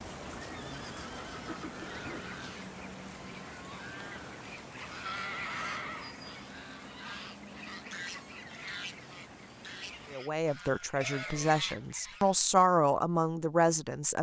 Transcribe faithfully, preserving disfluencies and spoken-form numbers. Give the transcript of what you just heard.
Away of their treasured possessions. Sorrow among the residents of